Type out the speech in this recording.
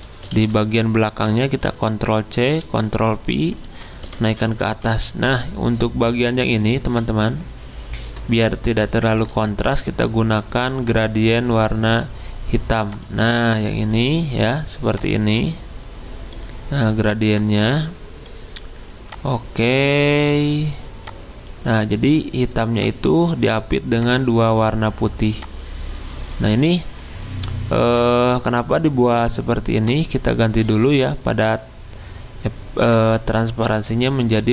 Di bagian belakangnya kita Ctrl C, Ctrl V, naikkan ke atas. Nah, untuk bagian yang ini teman-teman, biar tidak terlalu kontras, kita gunakan gradien warna hitam. Nah, yang ini ya, seperti ini. Nah, gradiennya. Oke. Nah, jadi hitamnya itu diapit dengan 2 warna putih. Nah, ini kenapa dibuat seperti ini? Kita ganti dulu ya pada transparansinya menjadi